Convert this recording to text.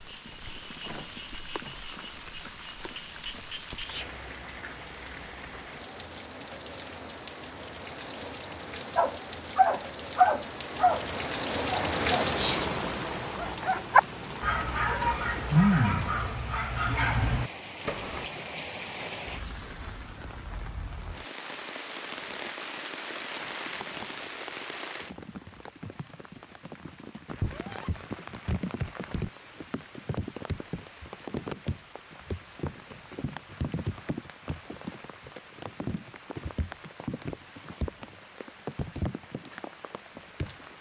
(no speech)